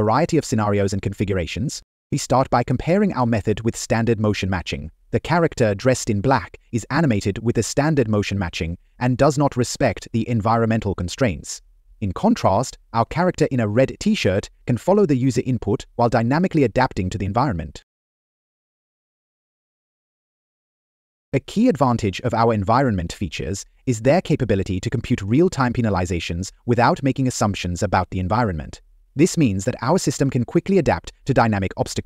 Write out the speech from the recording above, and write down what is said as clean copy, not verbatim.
variety of scenarios and configurations, we start by comparing our method with standard motion matching. The character dressed in black is animated with the standard motion matching and does not respect the environmental constraints. In contrast, our character in a red t-shirt can follow the user input while dynamically adapting to the environment. A key advantage of our environment features is their capability to compute real-time penalizations without making assumptions about the environment. This means that our system can quickly adapt to dynamic obstacles.